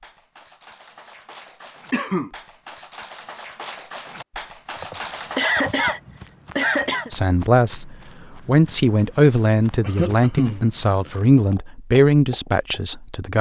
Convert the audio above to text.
San Blas, whence he went overland to the Atlantic and sailed for England, bearing dispatches to the